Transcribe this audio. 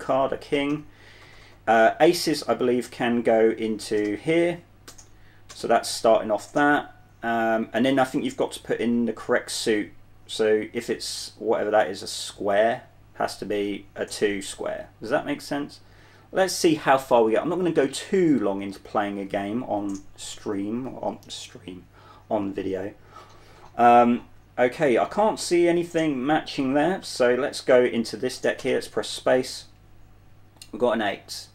card, a king. Aces, I believe, can go into here. So that's starting off that. And then I think you've got to put in the correct suit. So if it's whatever that is, a square, has to be a 2 square. Does that make sense? Let's see how far we get. I'm not going to go too long into playing a game on video. Okay, I can't see anything matching there, so let's go into this deck here. Let's press space. We've got an 8.